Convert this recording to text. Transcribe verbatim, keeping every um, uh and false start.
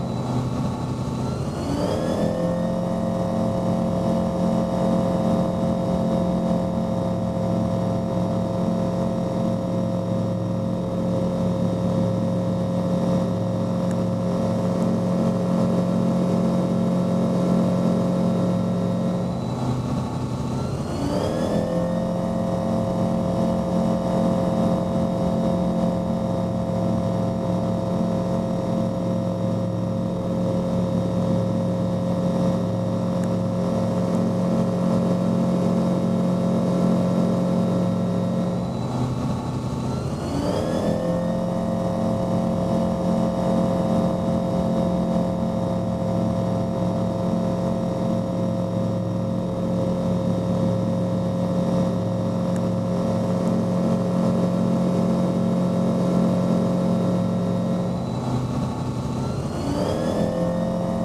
(no speech)